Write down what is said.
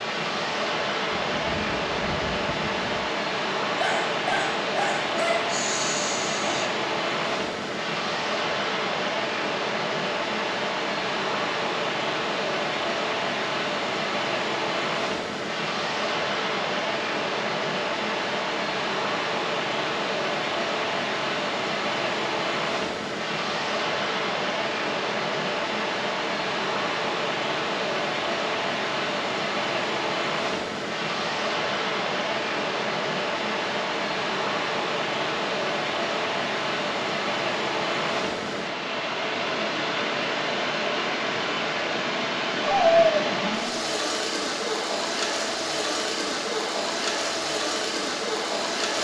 (no speech)